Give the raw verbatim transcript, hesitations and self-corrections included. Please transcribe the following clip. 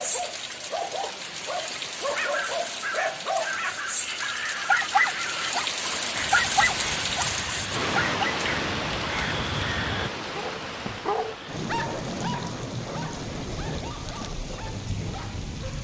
(no speech)